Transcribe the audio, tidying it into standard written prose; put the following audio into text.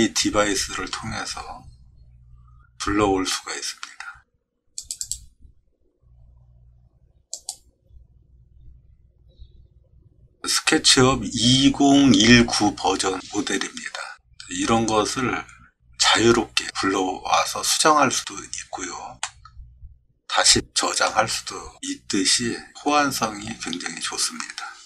이 디바이스를 통해서 불러올 수가 있습니다. 스케치업 2019 버전 모델입니다. 이런 것을 자유롭게 불러와서 수정할 수도 있고요. 다시 저장할 수도 있듯이 호환성이 굉장히 좋습니다.